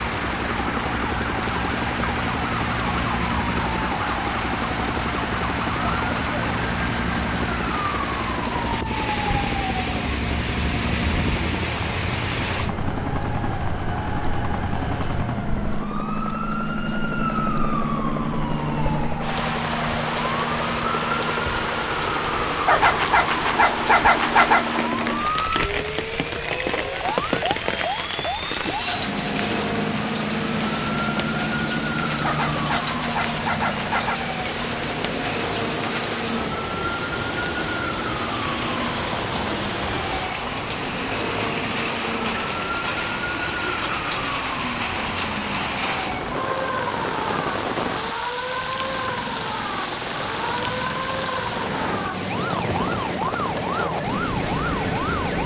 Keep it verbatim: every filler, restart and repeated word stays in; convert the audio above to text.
(no speech)